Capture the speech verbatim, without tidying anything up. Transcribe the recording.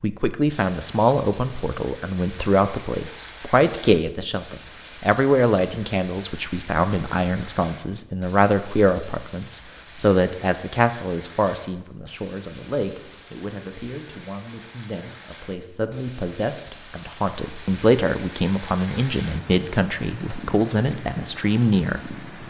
We quickly found a small open portal and went throughout the place, quite gay at the shelter, everywhere lighting candles which we found in iron sconces in the rather queer apartments, so that, as the castle is far seen from the shores of the lake, it would have appeared to one looking thence a place suddenly possessed and haunted. Later we came upon an engine in mid-country, with coals in it and a stream near.